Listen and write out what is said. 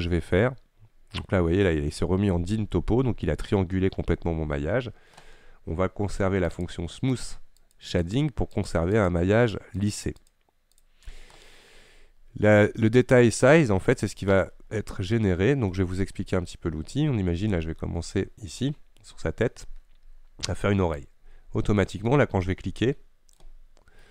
je vais faire. Donc là, vous voyez, là, il s'est remis en din topo, donc il a triangulé complètement mon maillage. On va conserver la fonction smooth shading pour conserver un maillage lissé. Le détail size, en fait, c'est ce qui va être généré. Donc je vais vous expliquer un petit peu l'outil. On imagine, là, je vais commencer ici, sur sa tête, à faire une oreille. Automatiquement, là, quand je vais cliquer,